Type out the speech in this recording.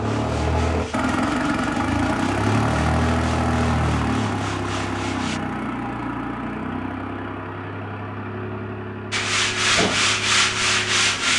(no speech)